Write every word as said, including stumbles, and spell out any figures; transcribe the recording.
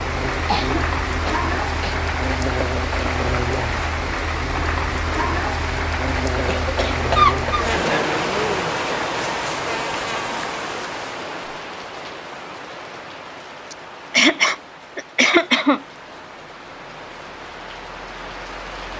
(no speech)